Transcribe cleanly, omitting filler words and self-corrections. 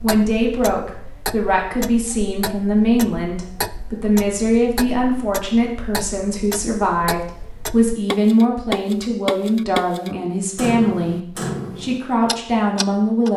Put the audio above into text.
When day broke, the wreck could be seen from the mainland, but the misery of the unfortunate persons who survived was even more plain to William Darling and his family. She crouched down among the willows